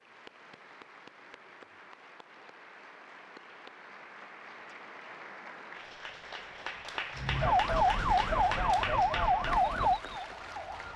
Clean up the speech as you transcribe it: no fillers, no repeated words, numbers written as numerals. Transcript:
(no speech)